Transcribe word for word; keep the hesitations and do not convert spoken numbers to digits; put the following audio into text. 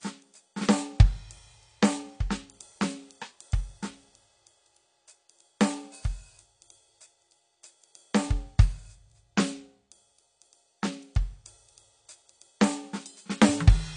(no speech)